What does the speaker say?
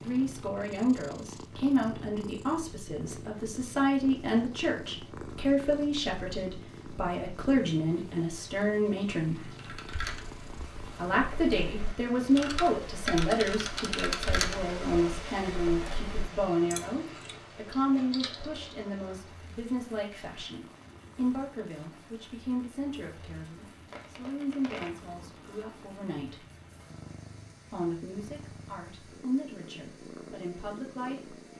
3 young girls came out under the auspices of the society and the church, carefully shepherded by a clergyman and a stern matron. Alack the day, there was no poet to send letters to the outside world on this handling of Cupid's bow and arrow. The comedy was pushed in the most business-like fashion. In Barkerville, which became the center of Caribou, saloons and dance halls grew up overnight. Fond of music, art, and literature, but in public life,